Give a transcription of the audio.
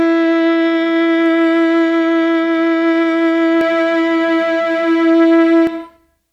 (no speech)